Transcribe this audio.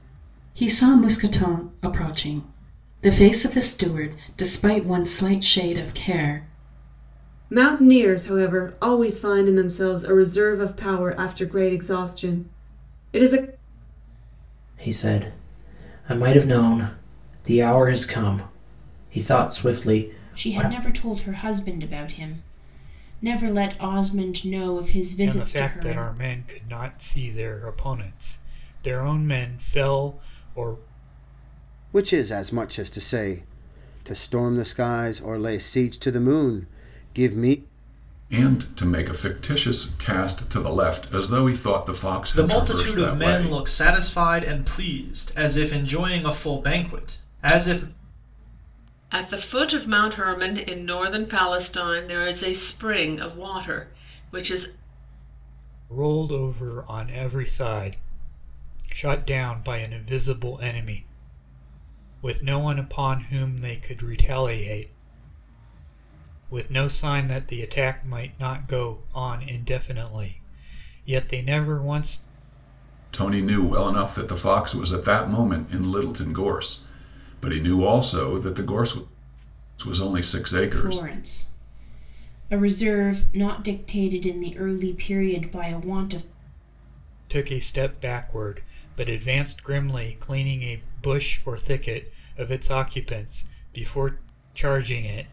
He saw Mousqueton approaching. The face of the steward, despite one slight shade of care. Mountaineers, however, always find in themselves a reserve of power after great exhaustion. It is a... He said, I might have known. The hour has come. He thought swiftly. She had never told her husband about him. Never let Osmond know of his visits to her. And the fact that our men could not see their opponents. Their own men fell or... Which is as much as to say, to storm the skies or lay siege to the moon, give me... And to make a fictitious cast to the left, as though he thought the fox had traversed that way. The multitude of men looked satisfied and pleased, as if enjoying a full banquet, as if... At the foot of Mount Hermon in northern Palestine there is a spring of water, which is rolled over on every side, shot down by an invisible enemy, with no one upon whom they could retaliate, with no sign that the attack might not go on indefinitely. Yet they never once... Tony knew well enough that the fox was at that moment in Littleton Gorse. But he knew also that the gorse was only 6 acres. Florence. A reserve not dictated in the early period by a want of... Took a step backward, but advanced grimly, cleaning a bush or thicket of its occupants before charging it.